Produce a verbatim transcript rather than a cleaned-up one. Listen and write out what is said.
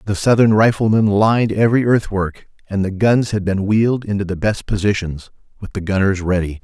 The Southern riflemen lined every earthwork, and the guns had been wheeled into the best positions, with the gunners ready.